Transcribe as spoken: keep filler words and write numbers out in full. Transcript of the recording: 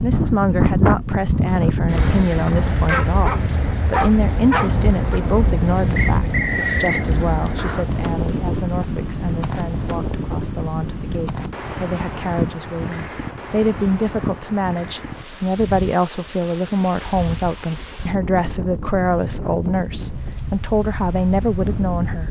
Missus Munger had not pressed Annie for an opinion on this point at all, but in their interest in it they both ignored the fact. "It's just as well," she said to Annie, as the Northwicks and their friends walked across the lawn to the gate, where they had carriages waiting. "They'd have been difficult to manage, and everybody else will feel a little more at home without them." In her dress of the querulous old nurse, and told her how they never would have known her.